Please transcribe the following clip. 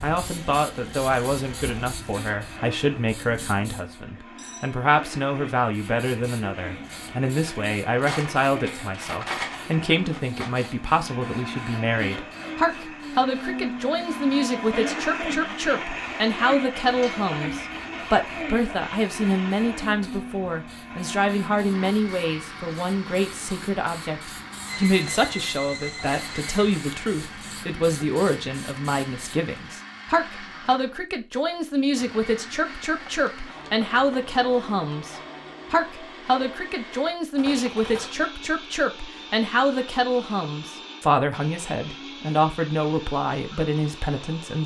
I often thought that though I wasn't good enough for her, I should make her a kind husband, and perhaps know her value better than another, and in this way I reconciled it to myself, and came to think it might be possible that we should be married. Hark! How the cricket joins the music with its chirp, chirp, chirp, and how the kettle hums. But, Bertha, I have seen him many times before, and striving hard in many ways for one great sacred object. He made such a show of it that, to tell you the truth, it was the origin of my misgivings. Hark! How the cricket joins the music with its chirp, chirp, chirp, and how the kettle hums. Hark! How the cricket joins the music with its chirp, chirp, chirp, and how the kettle hums. Father hung his head, and offered no reply, but in his penitence and